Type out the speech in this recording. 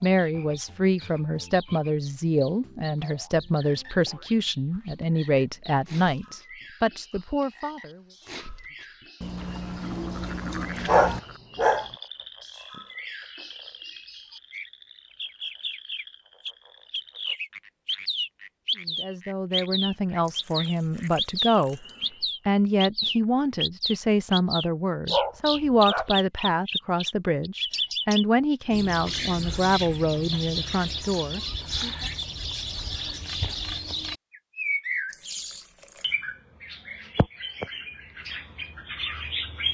Mary was free from her stepmother's zeal and her stepmother's persecution, at any rate at night. But the poor father... as though there were nothing else for him but to go, and yet he wanted to say some other word. So he walked by the path across the bridge, and when he came out on the gravel road near the front door,